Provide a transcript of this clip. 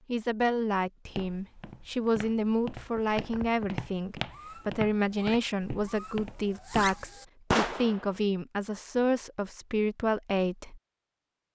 Isabel liked him. She was in the mood for liking everything, but her imagination was a good deal taxed to think of him as a source of spiritual aid.